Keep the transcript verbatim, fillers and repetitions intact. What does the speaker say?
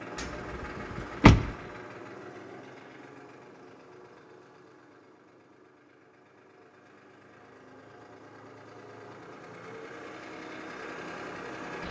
(no speech)